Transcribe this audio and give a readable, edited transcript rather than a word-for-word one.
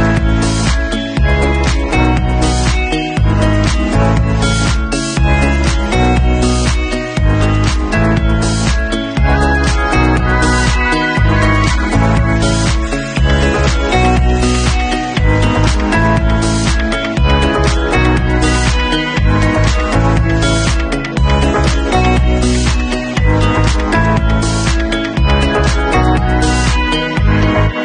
(no speech)